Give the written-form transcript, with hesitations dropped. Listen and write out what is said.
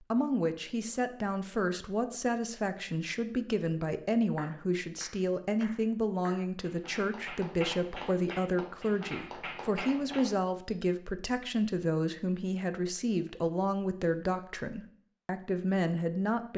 among which he set down first what satisfaction should be given by anyone who should steal anything belonging to the church, the bishop, or the other clergy, for he was resolved to give protection to those whom he had received along with their doctrine. Active men had not